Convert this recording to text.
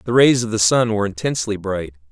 The rays of the sun were intensely bright.